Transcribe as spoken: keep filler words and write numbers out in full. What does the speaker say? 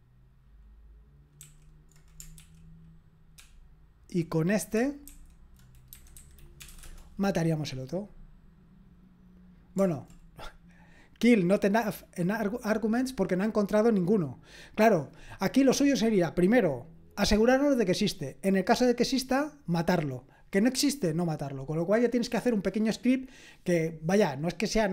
Y con este mataríamos el otro. Bueno, kill not enough arguments porque no ha encontrado ninguno. Claro, aquí lo suyo sería, primero, asegurarnos de que existe. En el caso de que exista, matarlo. Que no existe, no matarlo. Con lo cual ya tienes que hacer un pequeño script que, vaya, no es que sea